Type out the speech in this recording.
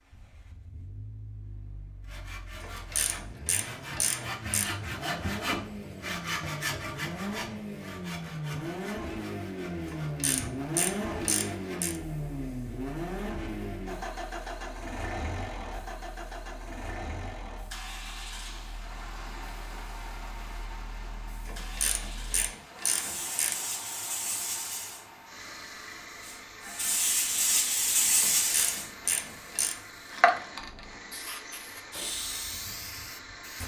(no speech)